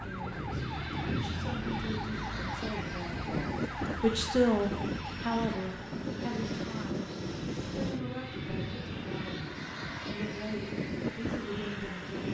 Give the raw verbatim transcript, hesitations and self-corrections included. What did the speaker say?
which some do say that, uh, which still, however, have at times been interrupted by different elements. And of late, these are beginning to become